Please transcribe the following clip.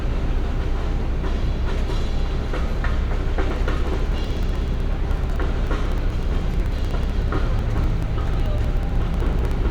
(no speech)